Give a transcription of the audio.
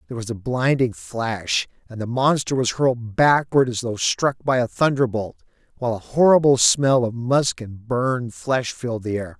There was a blinding flash, and the monster was hurled backward as though struck by a thunderbolt, while a horrible smell of musk and burned flesh filled the air.